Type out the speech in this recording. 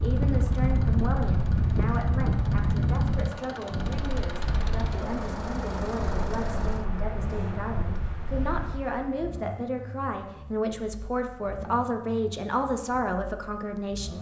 Even the stern Cromwellian, now at length, after a desperate struggle of 3 years, left the undisputed lord of the blood-stained and devastated island, could not hear unmoved that bitter cry, in which was poured forth all the rage and all the sorrow of a conquered nation.